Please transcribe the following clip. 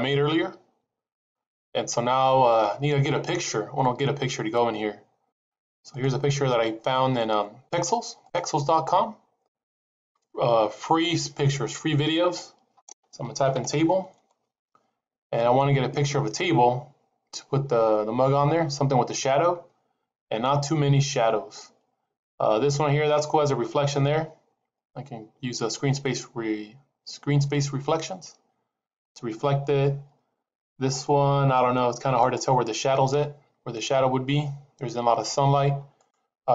made earlier. And so now I need to get a picture. I want to get a picture to go in here. So here's a picture that I found in Pexels.com. Free pictures, free videos. So I'm going to type in table. And I want to get a picture of a table to put the mug on there, something with the shadow. And not too many shadows. This one here, that's cool as a reflection there. I can use a screen space reflections to reflect it. This one, I don't know, it's kind of hard to tell where the shadow would be. There's a lot of sunlight.